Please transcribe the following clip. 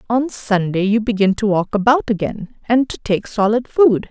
On Sunday, you begin to walk about again and to take solid food.